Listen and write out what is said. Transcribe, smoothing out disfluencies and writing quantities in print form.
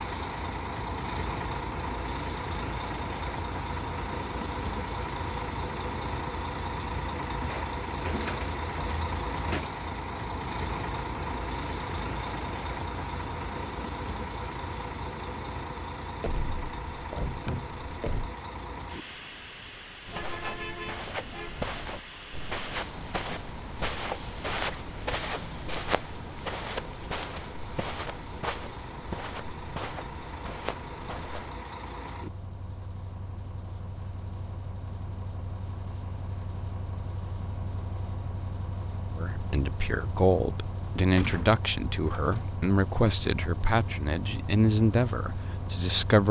Into pure gold, an introduction to her, and requested her patronage in his endeavor to discover